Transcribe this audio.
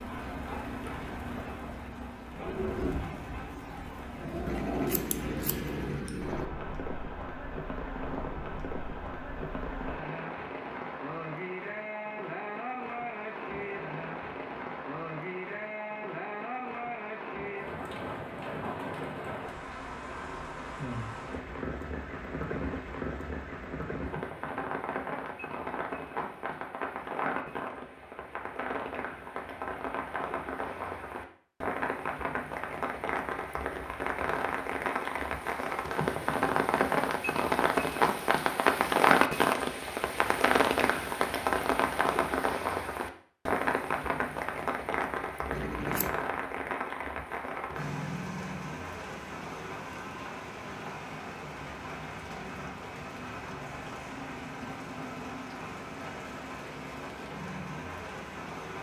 (no speech)